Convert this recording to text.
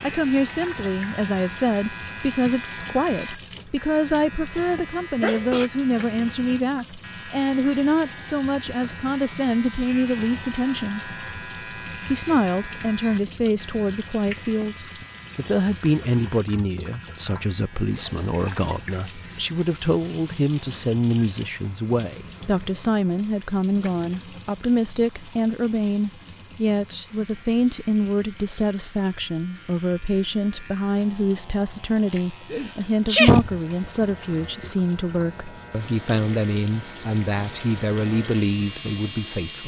I come here simply, as I have said, because it's quiet, because I prefer the company of those who never answer me back, and who do not so much as condescend to pay me the least attention." He smiled, and turned his face toward the quiet fields. If there had been anybody near, such as a policeman or a gardener, she would have told him to send the musicians away. Dr. Simon had come and gone, optimistic and urbane, yet with a faint inward dissatisfaction over a patient behind whose taciturnity a hint of mockery and subterfuge seemed to lurk. He found them in, and that he verily believed they would be faithful.